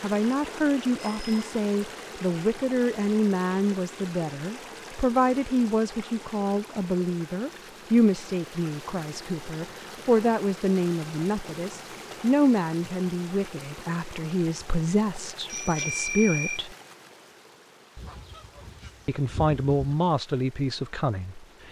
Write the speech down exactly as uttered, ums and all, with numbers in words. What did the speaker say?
Have I not heard you often say, the wickeder any man was the better, provided he was what you call a believer? You mistake me, cries Cooper, for that was the name of the Methodist. No man can be wicked after he is possessed by the Spirit. He can find a more masterly piece of cunning.